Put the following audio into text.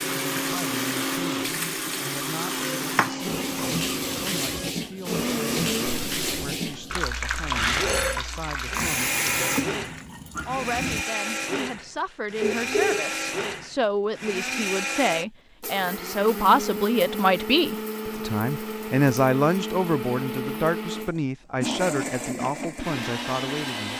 where she stood beside the throne. Already then, she had suffered in her service, so at least he would say, and so possibly it might be. At the time, and as I lunged overboard into the darkness beneath, I shuddered at the awful plunge I thought awaited me.